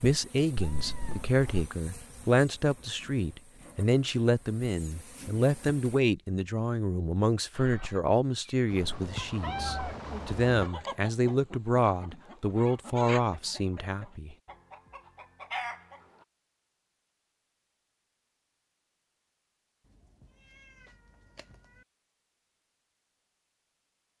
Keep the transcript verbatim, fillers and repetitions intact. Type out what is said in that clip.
Miss Agins, the caretaker, glanced up the street, and then she let them in, and left them to wait in the drawing room amongst furniture all mysterious with sheets. To them, as they looked abroad, the world far off seemed happy.